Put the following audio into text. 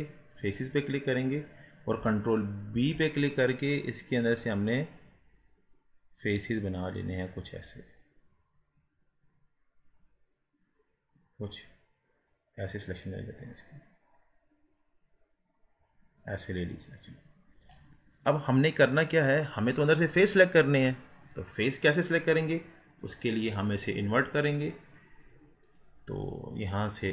Faces पे click करेंगे और कंट्रोल बी पे क्लिक करके इसके अंदर से हमने फेसेस बना लेने हैं कुछ ऐसे सिलेक्शन ले लेते हैं इसके, ऐसे ले ली सिलेक्शन। अब हमने करना क्या है, हमें तो अंदर से फेस सेलेक्ट करने हैं, तो फेस कैसे सेलेक्ट करेंगे, उसके लिए हम इसे इन्वर्ट करेंगे। तो यहाँ से